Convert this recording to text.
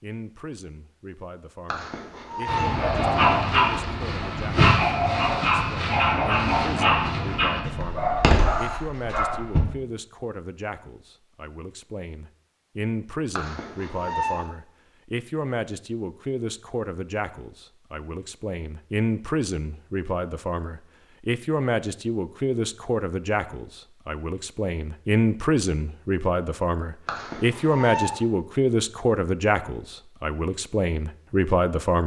"In prison," replied the farmer. "If your Majesty will pay this quota of the jackals, I will explain." "In prison," replied the farmer. "If your Majesty will clear this court of the jackals, I will explain." "In prison," replied the farmer. "If your Majesty will clear this court of the jackals, I will explain." "In prison," replied the farmer. "If your Majesty will clear this court of the jackals, I will explain." "In prison," replied the farmer. "If your Majesty will clear this court of the jackals, I will explain," replied the farmer.